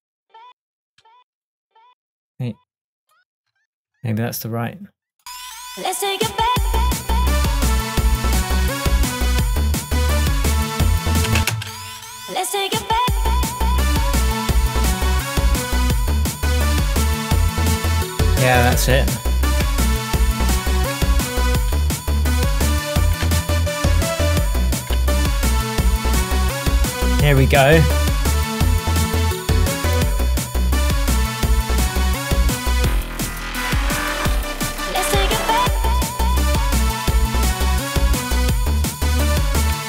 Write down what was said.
Hey. Maybe that's the right. Let's take it back. Let's take it back. Yeah, that's it. Here we go.